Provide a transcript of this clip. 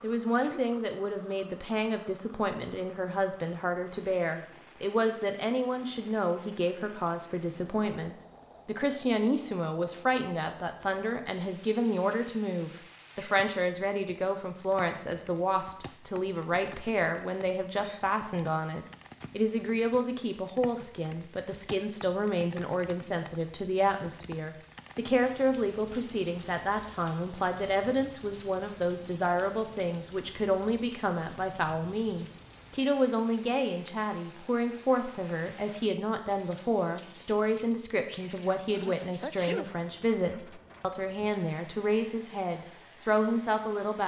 There was one thing that would have made the pang of disappointment in her husband harder to bear. It was that anyone should know he gave her cause for disappointment. The Cristianissimo was frightened at that thunder and has given the order to move. The French are as ready to go from Florence as the wasps to leave a ripe pear when they have just fastened on it. It is agreeable to keep a whole skin, but the skin still remains an organ sensitive to the atmosphere. The character of legal proceedings at that time implied that evidence was one of those desirable things which could only be come at by foul means. Tito was only gay and chatty, pouring forth to her, as he had not done before, stories and descriptions of what he had witnessed during the French visit. He felt her hand there, to raise his head, throw himself a little back,